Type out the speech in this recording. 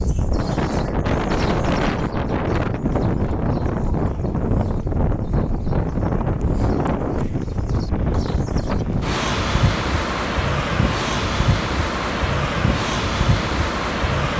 (no speech)